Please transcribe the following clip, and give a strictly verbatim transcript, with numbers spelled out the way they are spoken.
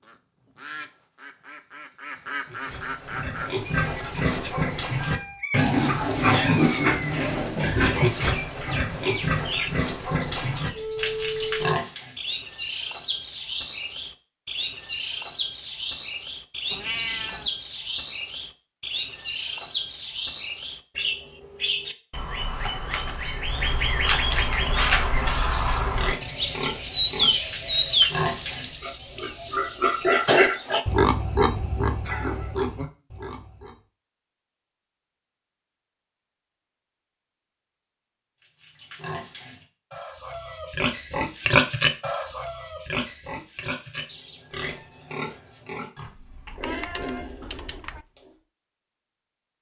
(no speech)